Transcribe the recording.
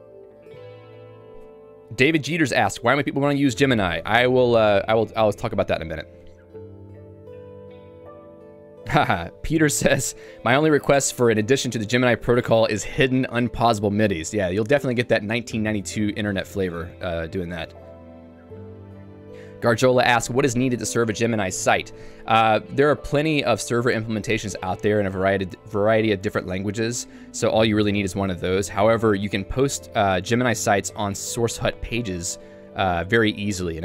David Jeters asks, why do people want to use Gemini? I'll talk about that in a minute. Haha. Peter says, my only request for an addition to the Gemini protocol is hidden unpausable MIDIs. Yeah, you'll definitely get that 1992 internet flavor doing that. Garjola asks, what is needed to serve a Gemini site? There are plenty of server implementations out there in a variety of different languages, so all you really need is one of those. However, you can post Gemini sites on SourceHut pages very easily.